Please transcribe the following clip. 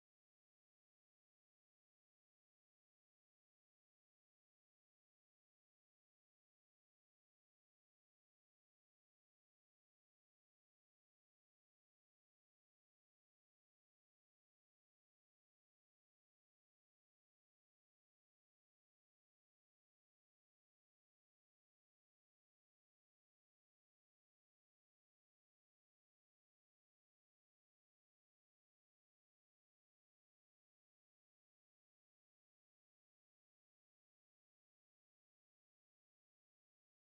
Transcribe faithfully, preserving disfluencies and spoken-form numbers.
(no speech)